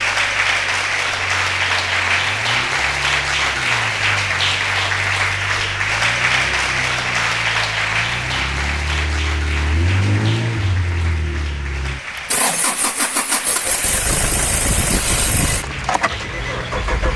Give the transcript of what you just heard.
(no speech)